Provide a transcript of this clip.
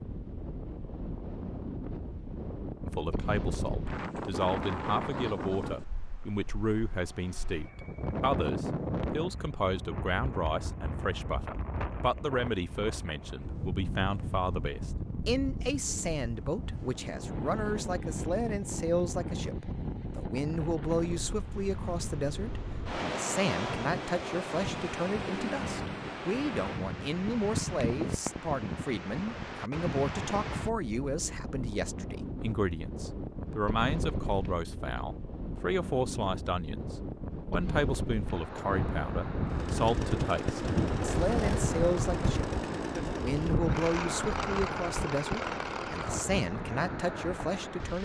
full of table salt, dissolved in half a gill of water, in which roux has been steeped. Others, pills composed of ground rice and fresh butter. But the remedy first mentioned will be found far the best. In a sand boat, which has runners like a sled and sails like a ship. The wind will blow you swiftly across the desert, and the sand cannot touch your flesh to turn it into dust. We don't want any more slaves, pardon, freedmen, coming aboard to talk for you as happened yesterday. Ingredients: the remains of cold roast fowl, 3 or 4 sliced onions, 1 tablespoonful of curry powder, salt to taste. Sled and sails like a ship. The wind will blow you swiftly across the desert, and the sand cannot touch your flesh to turn it